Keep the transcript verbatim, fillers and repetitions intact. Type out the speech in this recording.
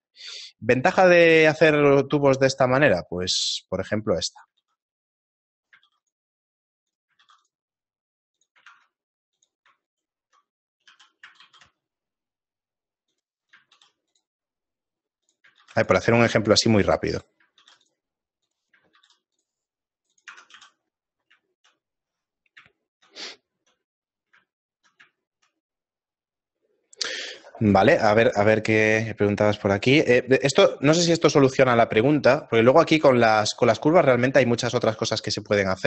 ¿Ventaja de hacer tubos de esta manera? Pues, por ejemplo, esta. Ay, por hacer un ejemplo así muy rápido. Vale, a ver, a ver qué preguntabas por aquí. Eh, esto, no sé si esto soluciona la pregunta, porque luego aquí con las, con las curvas realmente hay muchas otras cosas que se pueden hacer.